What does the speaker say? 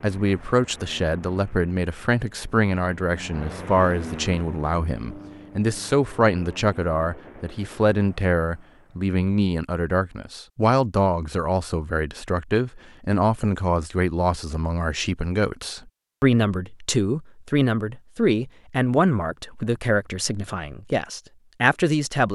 As we approached the shed, the leopard made a frantic spring in our direction as far as the chain would allow him, and this so frightened the chukadar that he fled in terror, leaving me in utter darkness. Wild dogs are also very destructive, and often cause great losses among our sheep and goats. 3 numbered 2, 3 numbered 3, and 1 marked with a character signifying guest. After these tablets